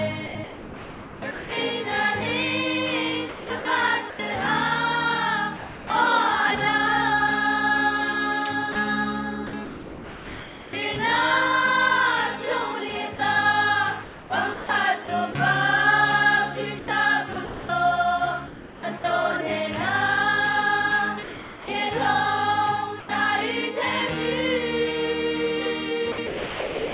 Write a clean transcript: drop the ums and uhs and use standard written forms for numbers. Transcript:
(no speech)